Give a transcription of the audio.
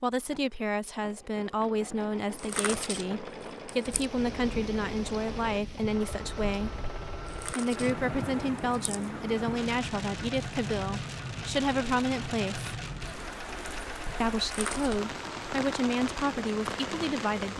While the city of Paris has been always known as the gay city, yet the people in the country did not enjoy life in any such way. In the group representing Belgium, it is only natural that Edith Cavil should have a prominent place. Established a code by which a man's property was equally divided